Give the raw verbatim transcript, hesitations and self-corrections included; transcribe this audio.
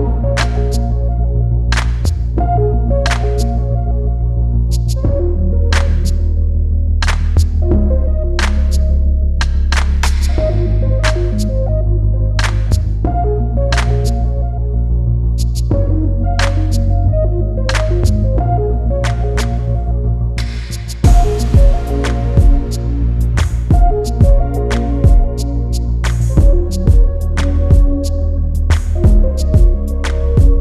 (no speech)